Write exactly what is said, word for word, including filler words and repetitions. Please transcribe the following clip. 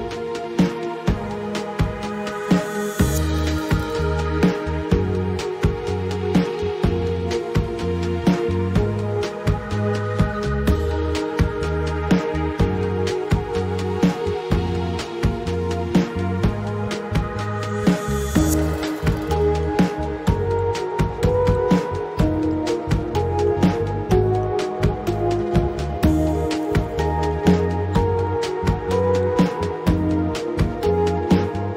(no speech)